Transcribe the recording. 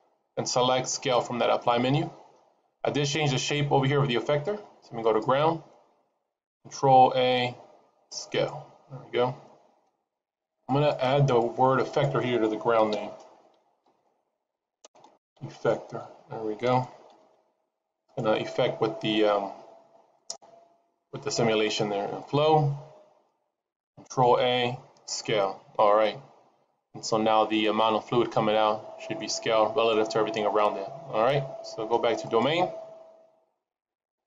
and select scale from that apply menu. I did change the shape over here of the effector. So I'm going to go to ground, Control A, scale. There we go. I'm going to add the word effector here to the ground name. Effector. There we go. And effect with the simulation there. Flow, Control A, scale. All right. And so now the amount of fluid coming out should be scaled relative to everything around it. All right. So go back to domain.